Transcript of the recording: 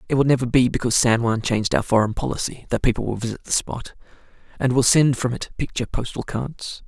It will never be because San Juan changed our foreign policy that people will visit the spot, and will send from it picture postal cards.